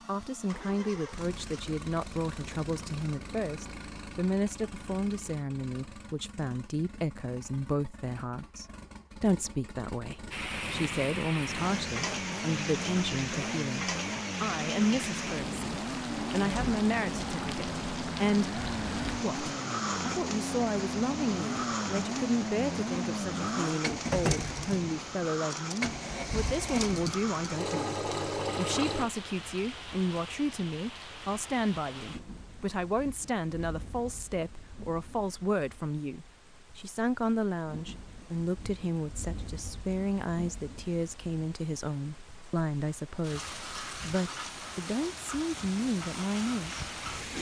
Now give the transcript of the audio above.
After some kindly reproach that she had not brought her troubles to him at first, the minister performed a ceremony which found deep echoes in both their hearts. "Don't speak that way," she said, almost harshly, under the tension of her feeling. "I am Mrs. Ferguson, and I have my marriage certificate. And what? I thought you saw I was loving you, and that you couldn't bear to think of such a clean and old, homely fellow like me. What this woman will do, I don't know. If she prosecutes you, and you are true to me, I'll stand by you. But I won't stand another false step or a false word from you." She sank on the lounge and looked at him with such despairing eyes that tears came into his own. Blind, I suppose, but it don't seem to me that mine is.